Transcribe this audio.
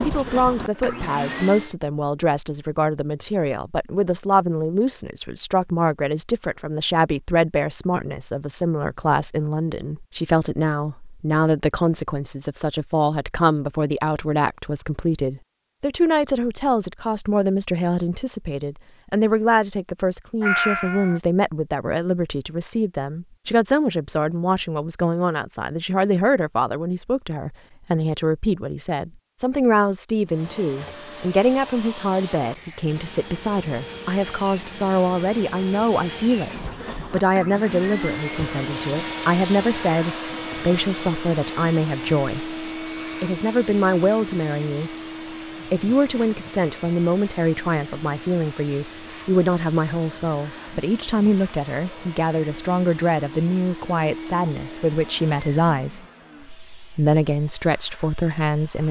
People thronged the footpaths, most of them well-dressed as regarded the material, but with a slovenly looseness which struck Margaret as different from the shabby, threadbare smartness of a similar class in London. She felt it now that the consequences of such a fall had come before the outward act was completed. Their 2 nights at hotels had cost more than Mr. Hale had anticipated, and they were glad to take the first clean, cheerful rooms they met with that were at liberty to receive them. She got so much absorbed in watching what was going on outside that she hardly heard her father when he spoke to her, and they had to repeat what he said. Something roused Stephen, too, and getting up from his hard bed, he came to sit beside her. "I have caused sorrow already, I know, I feel it. But I have never deliberately consented to it. I have never said, 'They shall suffer that I may have joy.' It has never been my will to marry you. If you were to win consent from the momentary triumph of my feeling for you, you would not have my whole soul." But each time he looked at her, he gathered a stronger dread of the new, quiet sadness with which she met his eyes, and then again stretched forth her hands in